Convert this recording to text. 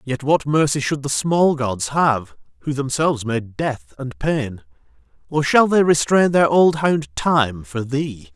Yet what mercy should the small gods have, who themselves made death and pain? Or shall they restrain their old hound Time for thee?